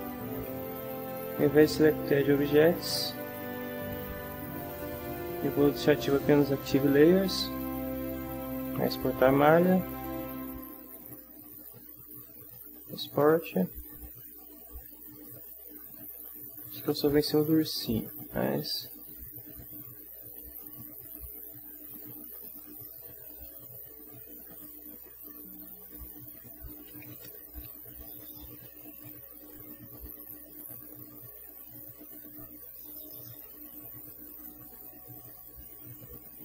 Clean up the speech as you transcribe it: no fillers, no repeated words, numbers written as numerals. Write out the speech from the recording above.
Invés Selected Objects, eu vou deixar ativo apenas Active Layers, exportar malha, export, acho que eu só venho em cima do ursinho, mas